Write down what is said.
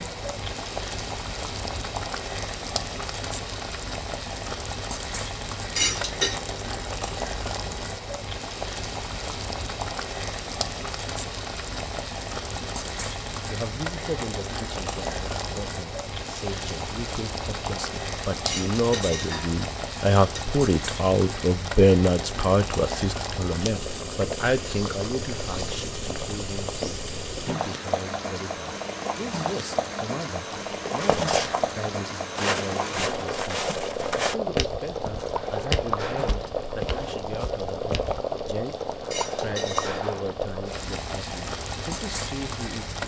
have visited in the kitchen but you know, by the way, I have pulled it out of Bernard's car to assist Colonel, but I think a little hardship to pull him to keep it out very hard. Yes, Commander, my guidance is given I think it is better as I inherit that I should be out of the way. Jen tried to give her time to the customer to see who is